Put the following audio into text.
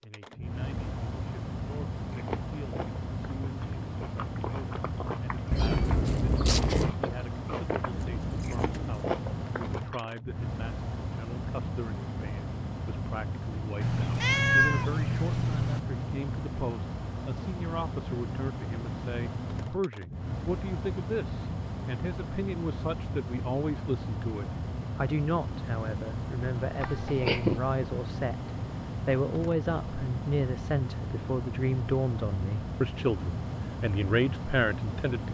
In 1890, the ship's door protected wheels with 2 inches of carbon coating, and its master convinced him he had a considerable taste for firm's house, where the tribe that had massacred General Custer and his band was practically wiped out. Within a very short time after he came to the post, a senior officer would turn to him and say, "Pershing, what do you think of this?" And his opinion was such that we always listened to it. I do not, however, remember ever seeing them rise or set. They were always up and near the center before the dream dawned on me. Children, and the enraged parent intended to